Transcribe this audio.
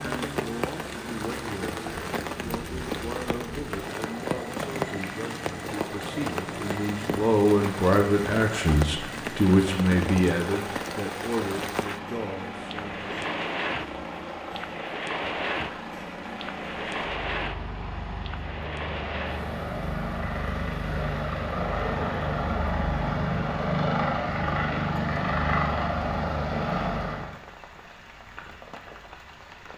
Slow and private actions to which may be added that order of dogs.